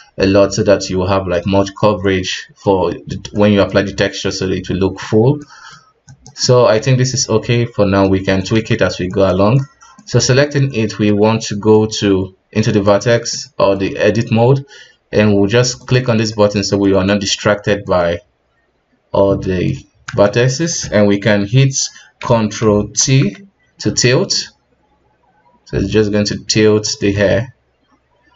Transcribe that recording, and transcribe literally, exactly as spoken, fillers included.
a lot so that you will have like much coverage for the, when you apply the texture, so that it will look full. So I think this is okay for now. We can tweak it as we go along. So selecting it, we want to go to into the vertex or the edit mode, and we'll just click on this button so we are not distracted by all the vertices, and we can hit Control T to tilt. So it's just going to tilt the hair.